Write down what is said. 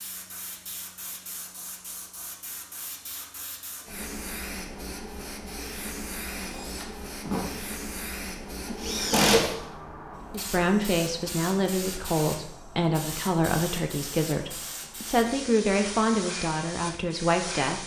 His brown face was now livid with cold and of the color of a turkey's gizzard. Sedley grew very fond of his daughter after his wife's death,